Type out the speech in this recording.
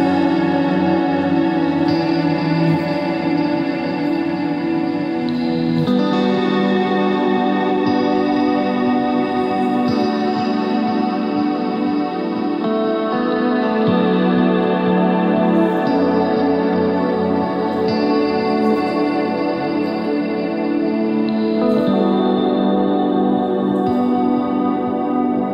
(no speech)